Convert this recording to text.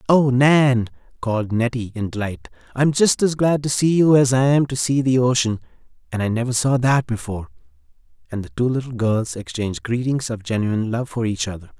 "Oh, Nan," called Nettie in delight, "I'm just as glad to see you as I am to see the ocean, and I never saw that before." And the two little girls exchanged greetings of genuine love for each other.